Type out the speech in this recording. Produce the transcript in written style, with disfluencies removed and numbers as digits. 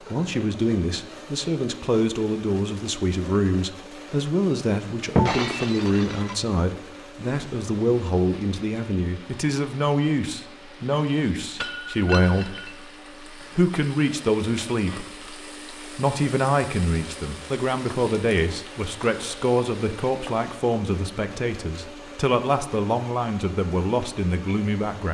While she was doing this, the servants closed all the doors of the suite of rooms, as well as that which opened from the room outside, that of the well-hole into the avenue. "It is of no use, no use," she wailed. "Who can reach those who sleep? Not even I can reach them." The ground before the dais were stretched scores of the corpse-like forms of the spectators, till at last the long lines of them were lost in the gloomy background.